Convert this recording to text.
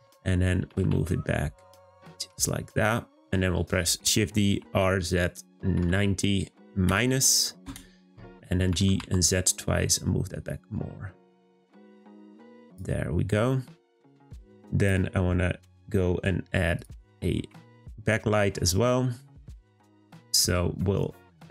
and then we move it back just like that. And then we'll press Shift D, RZ 90 minus, and then G and Z twice and move that back more. There we go. Then I want to go and add a backlight as well. So we'll